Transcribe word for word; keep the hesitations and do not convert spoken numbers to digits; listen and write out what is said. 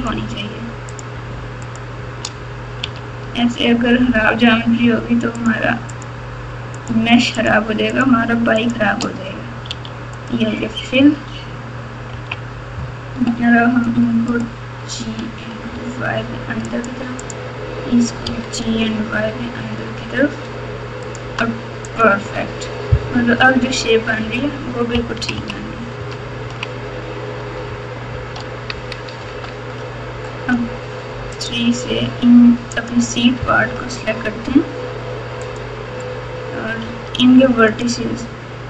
होनी चाहिए। ऐसे अगर खराब ज्योमेट्री होगी तो हमारा मैश खराब हो जाएगा, हमारा पाई खराब हो जाएगा। ये हो गया फिल। हम इनको जी एंड वाई में अंदर की तरफ, इसको जी एंड वाई में अंदर की तरफ। अब परफेक्ट, मतलब अब जो शेप बन रही है वो बिल्कुल ठीक बन रही है। अब थ्री से इन अपने सीड पार्ट को सिलेक्ट करते हैं और इनके वर्टिसेस